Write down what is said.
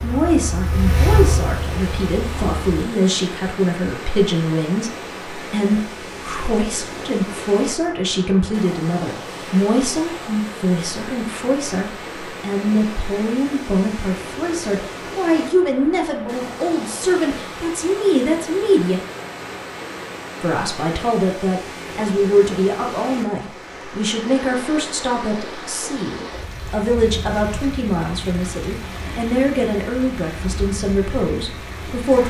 Boy, Sark, repeated thoughtfully as she cut one of her pigeon wings, and Croissart and Froissart as she completed another. Moissart and Froissart, and Napoleon Bonaparte Froissart. Why, you ineffable old servant, that's me. Grasp, I told it that, as we were to be up all night, we should make our first stop at C, a village about 20 miles from the city, and there get an early breakfast and some repose, before